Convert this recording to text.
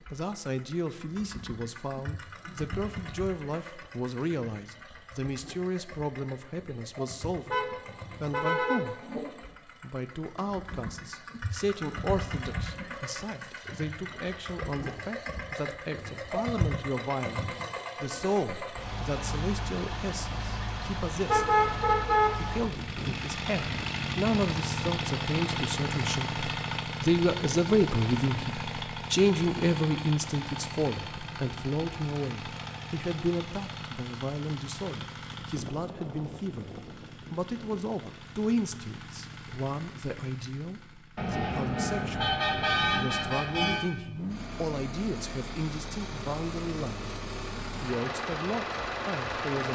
Thus, ideal felicity was found, the perfect joy of life was realized, the mysterious problem of happiness was solved. And by whom? By two outcasts. Setting orthodoxy aside, they took action on the fact that acts of parliament were violent. The soul, that celestial essence, he possessed. He held it in his hand. None of these thoughts attained to certain shape. They were as a vapor within him, changing every instant its form, and floating away. He had been attacked by a violent disorder. His blood had been fevered. But it was over. Two instincts, one the ideal, the other sexual, were struggling within him. All ideas have indistinct boundary lines. Words have not, and there was